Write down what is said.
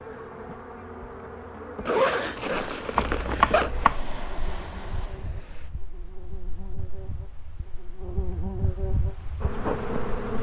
(no speech)